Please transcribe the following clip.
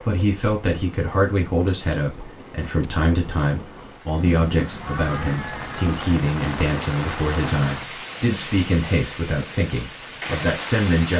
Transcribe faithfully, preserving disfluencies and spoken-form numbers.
but he felt that he could hardly hold his head up, and from time to time, all the objects about him seemed heaving and dancing before his eyes. Did speak in haste without thinking of that feminine